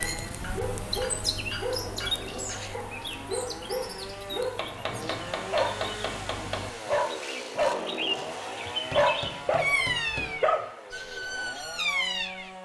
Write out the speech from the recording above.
(no speech)